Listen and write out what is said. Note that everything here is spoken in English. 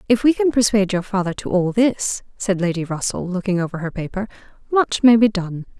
"If we can persuade your father to all this," said Lady Russell, looking over her paper, "much may be done."